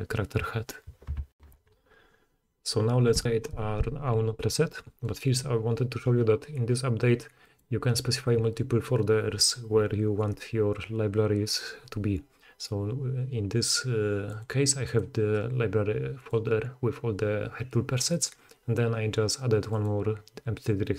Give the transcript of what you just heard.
character head. So now let's create our own preset, but first I wanted to show you that in this update you can specify multiple folders where you want your libraries to be. So in this case I have the library folder with all the head tool presets, and then I just added one more empty